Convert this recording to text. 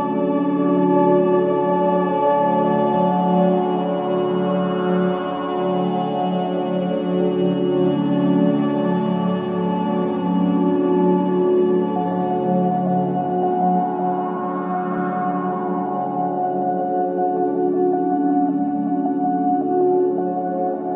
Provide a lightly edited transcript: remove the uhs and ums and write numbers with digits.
(no speech)